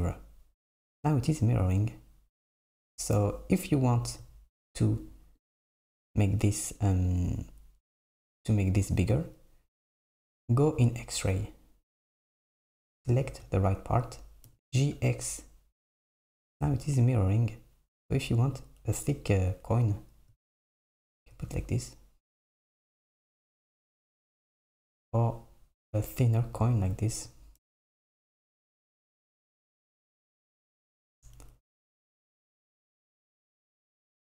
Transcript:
Now it is mirroring. So if you want to make this bigger, go in X-ray, select the right part, GX. Now it is mirroring. So if you want a thick coin, you can put like this, or a thinner coin like this.